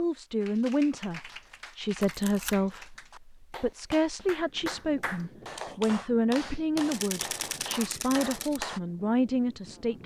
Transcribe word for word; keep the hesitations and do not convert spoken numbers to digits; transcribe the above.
wolves do in the winter," she said to herself. But scarcely had she spoken, when through an opening in the wood she spied a horseman riding at a stately